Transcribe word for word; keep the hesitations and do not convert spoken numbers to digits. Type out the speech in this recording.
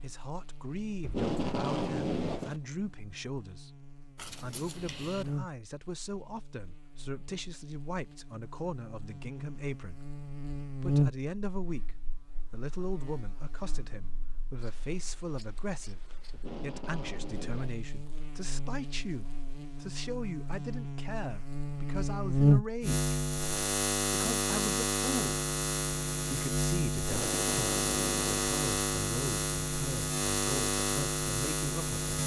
his heart grieved over bowed head and drooping shoulders, and over the blurred eyes that were so often surreptitiously wiped on the corner of the gingham apron. But at the end of a week, the little old woman accosted him with a face full of aggressive, yet anxious determination. "To spite you, to show you I didn't care, because I was in a rage, because I was a fool." He could see the delicate tints, the colours and rose and pearl and gold that helped the making up of her,